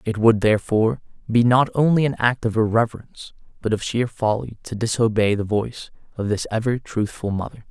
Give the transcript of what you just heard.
It would, therefore, be not only an act of irreverence, but of sheer folly to disobey the voice of this ever-truthful mother.